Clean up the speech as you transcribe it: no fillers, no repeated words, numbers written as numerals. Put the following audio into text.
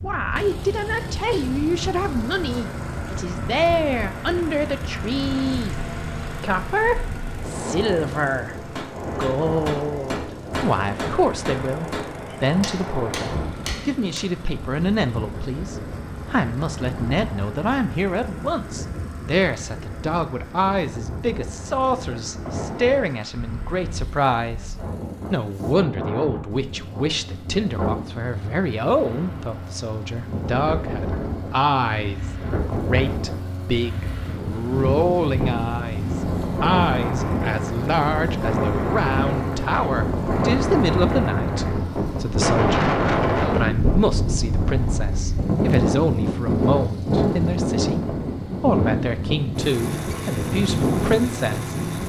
Why did I not tell you you should have money? It is there, under the tree. Copper? Silver? Gold? Why, of course they will. Then to the porter. Give me a sheet of paper and an envelope, please. I must let Ned know that I am here at once. There sat the dog with eyes as big as saucers, staring at him in great surprise. No wonder the old witch wished the tinderbox for her very own, thought the soldier. The dog had eyes, great, big, rolling eyes. Eyes as large as the round tower. It is the middle of the night, said the soldier, but I must see the princess, if it is only for a moment, in their city. All about their king too, and the beautiful princess.